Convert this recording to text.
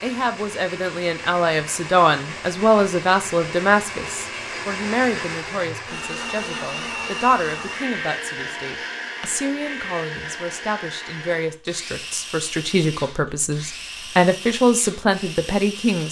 Ahab was evidently an ally of Sidon, as well as a vassal of Damascus, where he married the notorious Princess Jezebel, the daughter of the king of that city-state. Assyrian colonies were established in various districts for strategical purposes, and officials supplanted the petty kings